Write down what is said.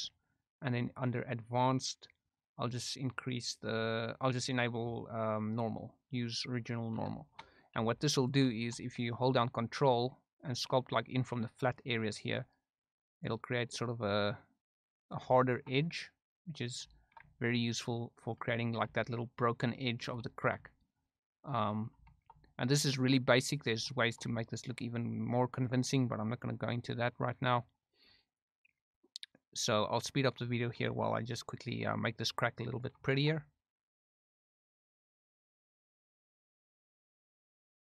and then under advanced, I'll just enable normal, use original normal. And what this will do is, if you hold down Control and sculpt like in from the flat areas here, it'll create sort of a harder edge, which is very useful for creating like that little broken edge of the crack. And this is really basic. There's ways to make this look even more convincing, but I'm not going to go into that right now. So I'll speed up the video here while I just quickly make this crack a little bit prettier.